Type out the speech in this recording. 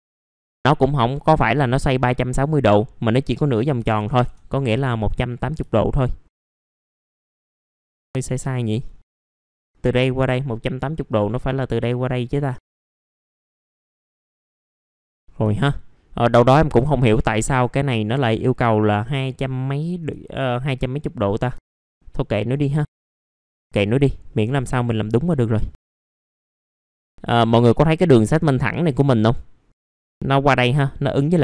Nó cũng không có phải là nó xoay 360 độ mà nó chỉ có nửa vòng tròn thôi, có nghĩa là 180 độ thôi. Hơi sai nhỉ? Từ đây qua đây 180 độ nó phải là từ đây qua đây chứ ta. Rồi ha. Ở đâu đó em cũng không hiểu tại sao cái này nó lại yêu cầu là 200 mấy chục độ ta. Thôi kệ nó đi ha. Kệ nó đi, miễn làm sao mình làm đúng là được rồi. Mọi người có thấy cái đường segment thẳng này của mình không? Nó qua đây ha, nó ứng với